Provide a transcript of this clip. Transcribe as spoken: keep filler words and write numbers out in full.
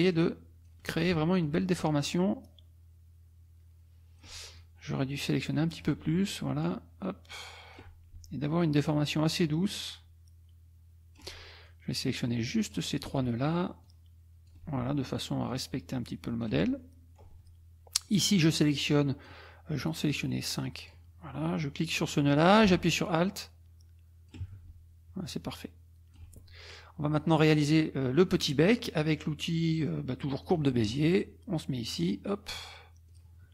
de créer vraiment une belle déformation. J'aurais dû sélectionner un petit peu plus, voilà, hop, et d'avoir une déformation assez douce. Je vais sélectionner juste ces trois nœuds là, voilà, de façon à respecter un petit peu le modèle. Ici je sélectionne, euh, j'en sélectionnais cinq, voilà, je clique sur ce nœud là, j'appuie sur Alt, voilà, c'est parfait. On va maintenant réaliser euh, le petit bec avec l'outil euh, bah, toujours courbe de Bézier. On se met ici, hop,